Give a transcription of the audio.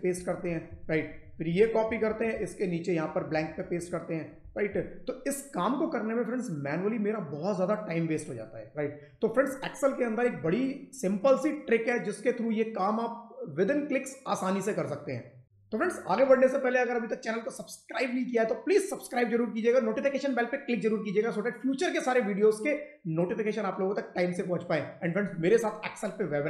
Paste करते हैं, right. फिर ये कॉपी करते हैं, इसके नीचे यहाँ पर ब्लैंक पे पेस्ट करते हैं, राइट। तो इस काम को करने में फ्रेंड्स मैनुअली मेरा बहुत ज़्यादा टाइम वेस्ट हो जाता है, राइट। तो फ्रेंड्स एक्सेल के अंदर एक बड़ी सिंपल सी ट्रिक है जिसके थ्रू ये काम आप विद इन क्लिक्स आसानी से कर सकते हैं। तो फ्रेंड्स आगे बढ़ने से पहले अगर अभी तक चैनल को सब्सक्राइब नहीं किया है तो प्लीज सब्सक्राइब जरूर कीजिएगा, नोटिफिकेशन बेल पे क्लिक जरूर कीजिएगा सो दैट फ्यूचर के सारे वीडियोस के नोटिफिकेशन आप लोगों तक टाइम से पहुंच पाए। एंड फ्रेंड्स मेरे साथ एक्सेल पे वेबिनार